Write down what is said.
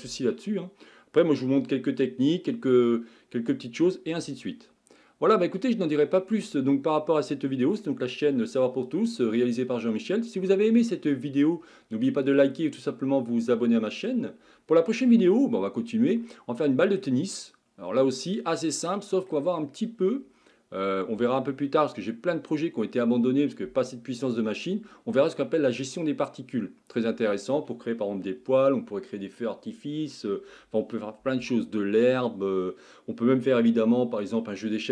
souci là-dessus. Hein. Après, moi, je vous montre quelques techniques, quelques petites choses, et ainsi de suite. Voilà, bah écoutez, je n'en dirai pas plus donc, par rapport à cette vidéo. C'est donc la chaîne Savoir pour tous, réalisée par Jean-Michel. Si vous avez aimé cette vidéo, n'oubliez pas de liker ou tout simplement vous abonner à ma chaîne. Pour la prochaine vidéo, bah, on va continuer. On va faire une balle de tennis. Alors là aussi, assez simple, sauf qu'on va voir un petit peu... on verra un peu plus tard, parce que j'ai plein de projets qui ont été abandonnés, parce que pas assez de puissance de machine. On verra ce qu'on appelle la gestion des particules. Très intéressant pour créer par exemple des poils, on pourrait créer des feux artifices, on peut faire plein de choses, de l'herbe, on peut même faire évidemment par exemple un jeu d'échecs